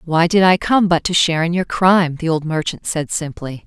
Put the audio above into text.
"Why did I come but to share in your crime?" the old merchant said simply.